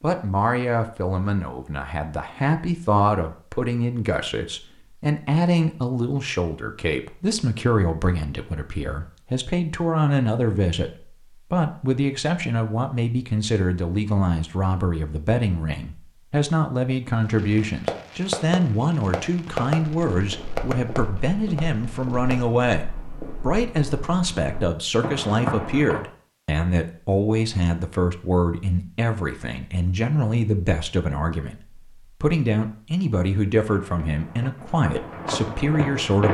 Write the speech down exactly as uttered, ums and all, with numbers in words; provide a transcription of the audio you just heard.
But Marya Philimonovna had the happy thought of putting in gussets and adding a little shoulder cape. This mercurial brigand, it would appear, has paid Turan another visit, but with the exception of what may be considered the legalized robbery of the betting ring, has not levied contributions. Just then, one or two kind words would have prevented him from running away. Bright as the prospect of circus life appeared, and that always had the first word in everything, and generally the best of an argument, putting down anybody who differed from him in a quiet, superior sort of